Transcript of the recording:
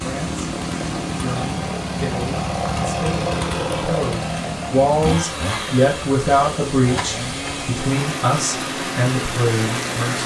France, Germany, Italy, Spain. Walls yet without a breach between us and the plague.